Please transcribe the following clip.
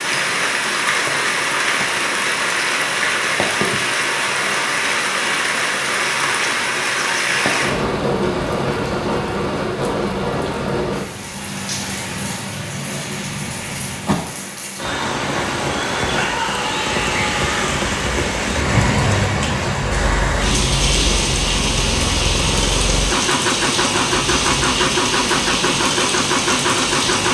(no speech)